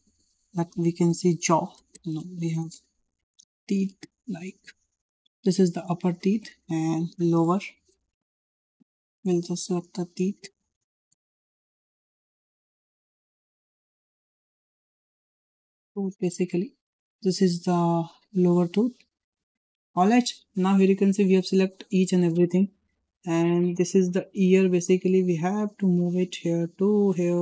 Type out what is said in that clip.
that we can say jaw. No, we have teeth like this is the upper teeth and lower. We'll just select the teeth. So basically this is the lower tooth. Alright, now here you can see we have selected each and everything, and this is the ear. Basically we have to move it here to here.